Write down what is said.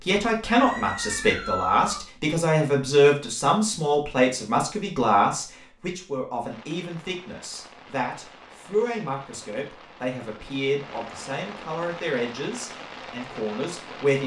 Yet I cannot much suspect the last, because I have observed some small plates of Muscovy glass, which were of an even thickness, that, through a microscope, they have appeared of the same colour at their edges and corners, where the